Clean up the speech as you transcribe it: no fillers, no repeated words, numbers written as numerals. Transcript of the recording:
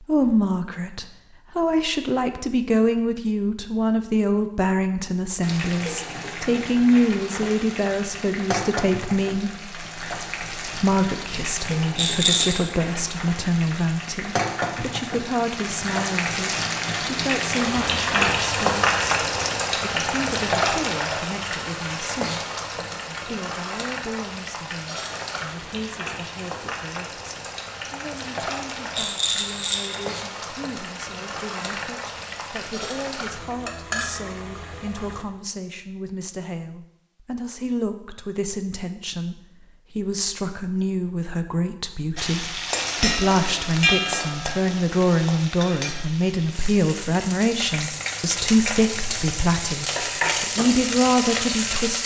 "Oh, Margaret, how I should like to be going with you to one of the old Barrington assemblies, taking you as Lady Beresford used to take me." Margaret kissed her mother for this little burst of maternal vanity, but she could hardly smile at it. She felt so much out of spirits. "If you think of it at all and connect it with my sin, I feel our all belongs to him, and that his is the head that directs it." And then he turned his back to the young ladies and threw himself with an effort, but with all his heart and soul, into a conversation with Mr. Hale. And as he looked with this intention, he was struck anew with her great beauty. He blushed when Dixon, throwing the drawing-room door open, made an appeal for admiration. It was too thick to be plaited. It needed rather to be twisted